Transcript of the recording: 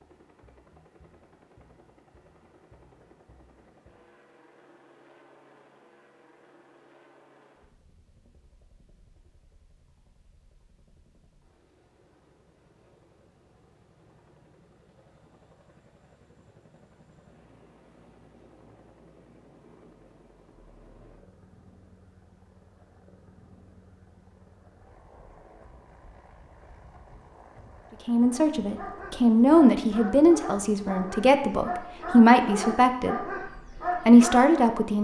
Came in search of it. Came known that he had been into Elsie's room to get the book. He might be suspected. And he started up with the